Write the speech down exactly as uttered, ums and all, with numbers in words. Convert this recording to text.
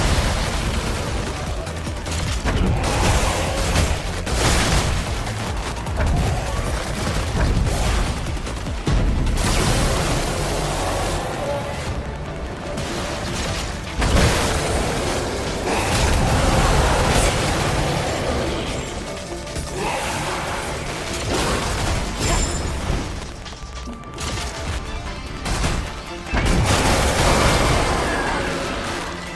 (no speech)